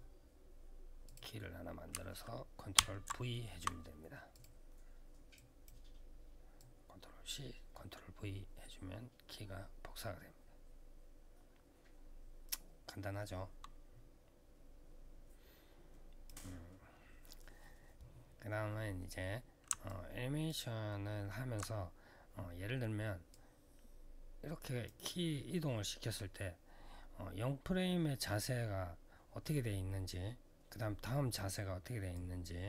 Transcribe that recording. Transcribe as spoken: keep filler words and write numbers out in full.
키를 하나 만들어서 컨트롤 V 해주면 됩니다. 컨트롤 C, 컨트롤 V 해주면 키가 복사가 됩니다. 간단하죠? 음. 그 다음은 이제 어, 애니메이션을 하면서 어, 예를 들면 이렇게 키 이동을 시켰을 때 어, 영 프레임의 자세가 어떻게 되어 있는지, 그 다음 다음 자세가 어떻게 되어 있는지